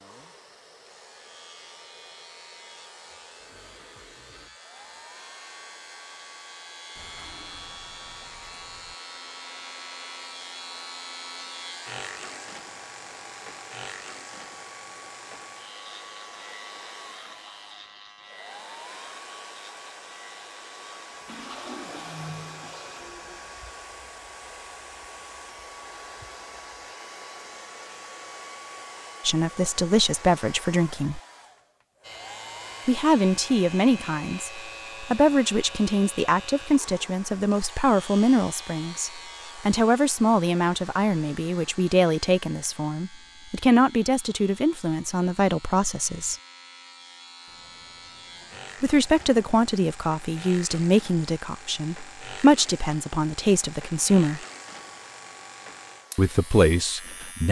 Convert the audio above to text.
Of this delicious beverage for drinking. We have in tea of many kinds, a beverage which contains the active constituents of the most powerful mineral springs, and however small the amount of iron may be which we daily take in this form, it cannot be destitute of influence on the vital processes. With respect to the quantity of coffee used in making the decoction, much depends upon the taste of the consumer. With the place